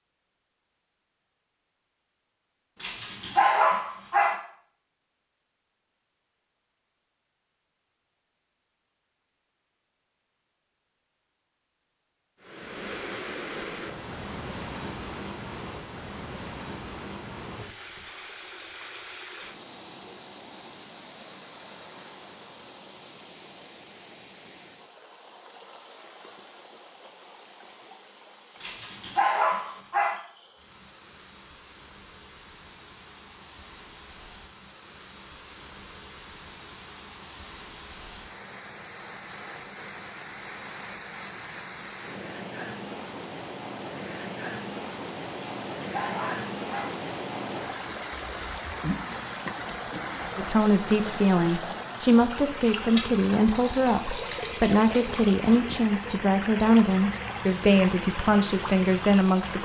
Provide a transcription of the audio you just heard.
The tone of deep feeling. She must escape from Kitty and hold her up, but not give Kitty any chance to drag her down again. His bayed as he plunged his fingers in amongst the